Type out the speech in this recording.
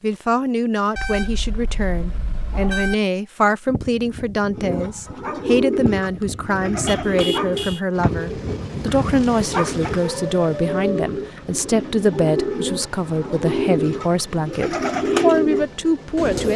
Villefort knew not when he should return, and Renée, far from pleading for Dantès, hated the man whose crime separated her from her lover. The doctor noiselessly closed the door behind them and stepped to the bed, which was covered with a heavy horse blanket. "For we were too poor to